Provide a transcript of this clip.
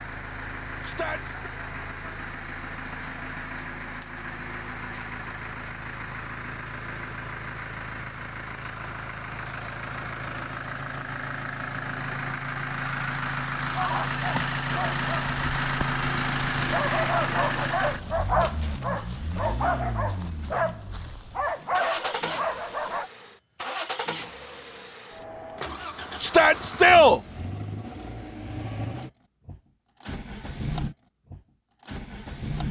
Start! Stand still!